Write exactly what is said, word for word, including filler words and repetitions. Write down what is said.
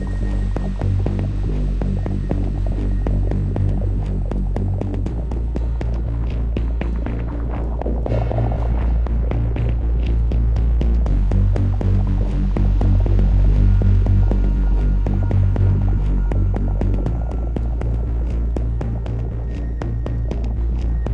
(no speech)